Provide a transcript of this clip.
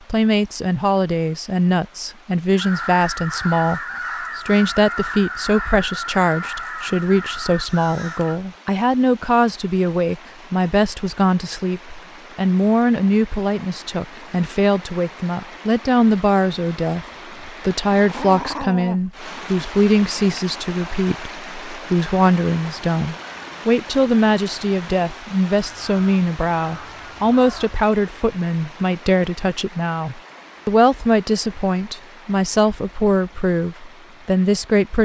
playmates and holidays and nuts and visions vast and small. Strange that the feet so precious charged should reach so small a goal. I had no cause to be awake, my best was gone to sleep, and morn a new politeness took, and failed to wake them up. Let down the bars, O death, the tired flocks come in, whose bleating ceases to repeat, whose wandering is done. Wait till the majesty of death invests so mean a brow, almost a powdered footman might dare to touch it now. The wealth might disappoint, myself a poorer prove, than this great